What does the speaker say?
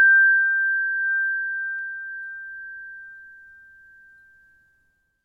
(no speech)